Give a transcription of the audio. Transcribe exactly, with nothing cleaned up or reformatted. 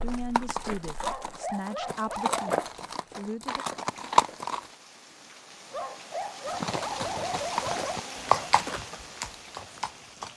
Doing undisputed. Snatched up the key. Looted it.